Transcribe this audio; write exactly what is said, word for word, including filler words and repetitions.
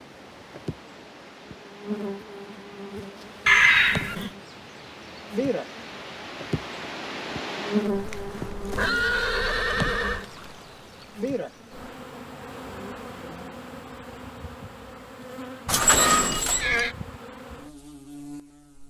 Vira. Vira.